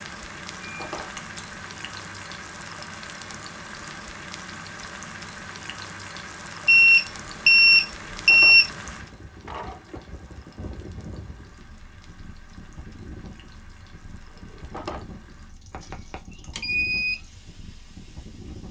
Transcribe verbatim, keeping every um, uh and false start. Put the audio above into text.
(no speech)